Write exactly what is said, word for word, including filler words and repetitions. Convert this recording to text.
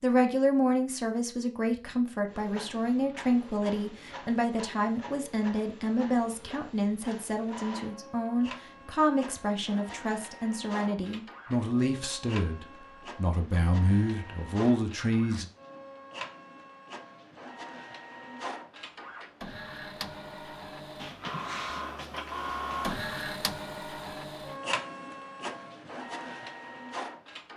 The regular morning service was a great comfort by restoring their tranquillity, and by the time it was ended, Emma Bell's countenance had settled into its own calm expression of trust and serenity. Not a leaf stirred, not a bough moved of all the trees.